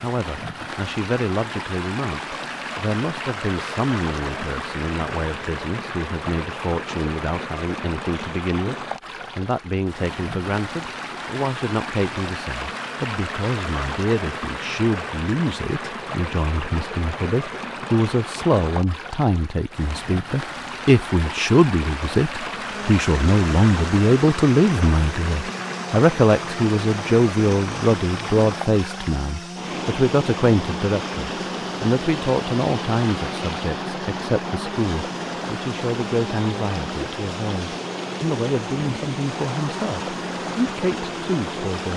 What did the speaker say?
However, as she very logically remarked, there must have been some normal person in that way of business who had made a fortune without having anything to begin with, and that being taken for granted, why should not Kate do the same? But because, my dear, if you should lose it, rejoined Mr. Nickleby, who was a slow and time-taking speaker, if we should lose it, we shall no longer be able to live, my dear. I recollect he was a jovial, ruddy, broad-faced man, that we got acquainted directly, and that we talked on all kinds of subjects except the school, which he showed a great anxiety to avoid, in the way of doing something for himself, and Kate too, poor girl.